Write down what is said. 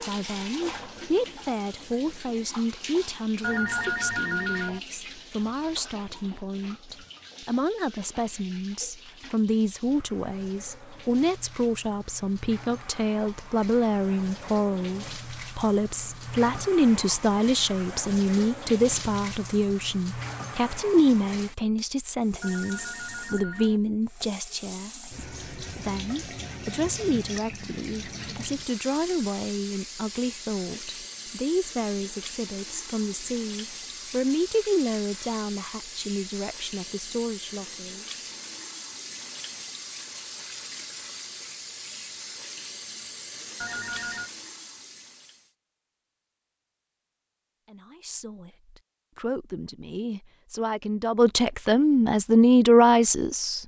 By then, we had fared 4,860 leagues from our starting point. Among other specimens from these waterways, our nets brought up some peacock-tailed Glabellarian coral, polyps flattened into stylish shapes and unique to this part of the ocean. Captain Nemo finished his sentence with a vehement gesture. Then, addressing me directly, as if to drive away an ugly thought, these various exhibits from the sea were immediately lowered down the hatch in the direction of the storage lockers. And I saw it. Quote them to me, so I can double-check them as the need arises.